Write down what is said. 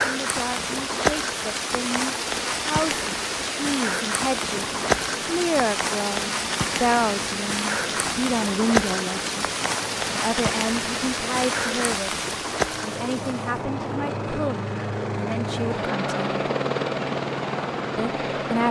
In the darkness shapes of things, houses, trees, and hedges, nearer glow, sparrows wing, beat on window ledges. The other end you can tie to her wrist. If anything happened, you might pull her, and then she would come to you.